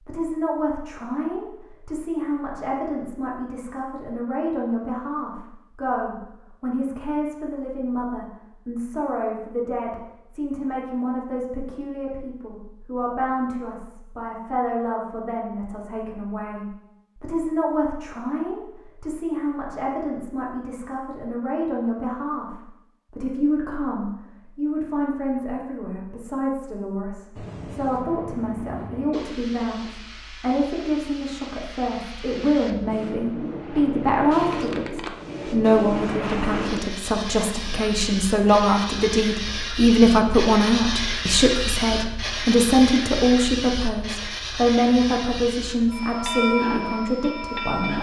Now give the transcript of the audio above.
But is it not worth trying to see how much evidence might be discovered and arrayed on your behalf? Go, when his cares for the living mother and sorrow for the dead seem to make him one of those peculiar people who are bound to us by a fellow love for them that are taken away. But is it not worth trying to see how much evidence might be discovered and arrayed on your behalf? But if you would come, you would find friends everywhere besides Dolores. So I thought to myself, he ought to be round, and if it gives him a shock at first, it will, maybe, be the better afterwards. No one would read a pamphlet of self-justification so long after the deed, even if I put one out. He shook his head and assented to all she proposed, though many of her propositions absolutely contradicted one another.